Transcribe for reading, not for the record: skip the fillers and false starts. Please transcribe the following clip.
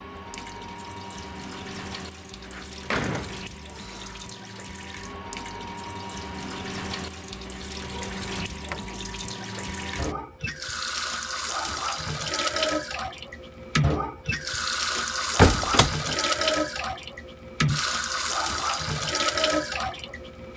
(no speech)